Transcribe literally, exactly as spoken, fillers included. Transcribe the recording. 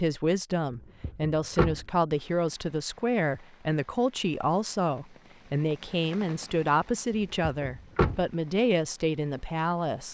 his wisdom. And Alcinous called the heroes to the square, and the Colchi also, and they came and stood opposite each other. But Medea stayed in the palace.